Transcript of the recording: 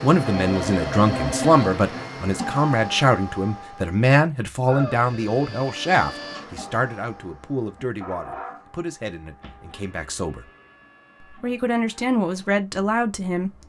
One of the men was in a drunken slumber, but on his comrade shouting to him that a man had fallen down the old hell shaft, he started out to a pool of dirty water, put his head in it, and came back sober. Where he could understand what was read aloud to him,